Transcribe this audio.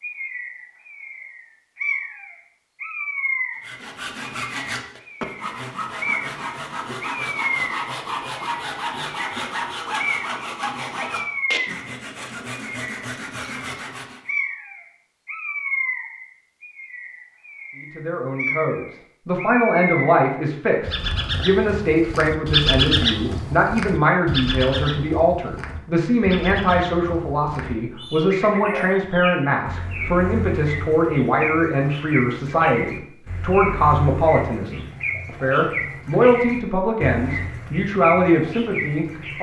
To their own codes. The final end of life is fixed. Given the state framed with this end in view, not even minor details are to be altered. The seeming anti-social philosophy was a somewhat transparent mask for an impetus toward a wider and freer society, toward cosmopolitanism. Fair, loyalty to public ends, mutuality of sympathy,